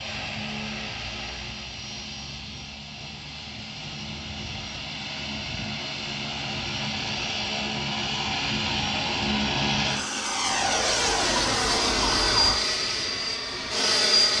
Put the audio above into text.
(no speech)